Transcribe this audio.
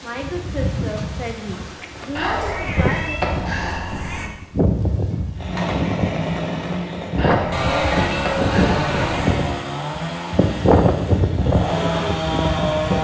My good sister said me, do you want to try this?